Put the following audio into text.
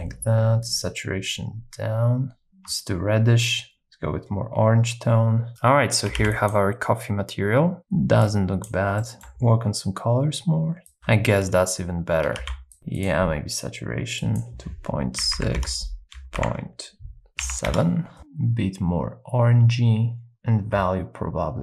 like that. Saturation down. Let's do reddish. Let's go with more orange tone. All right, so here we have our coffee material. Doesn't look bad. Work on some colors more. I guess that's even better. Yeah, maybe saturation to 0.6, 0.7. Bit more orangey, and value probably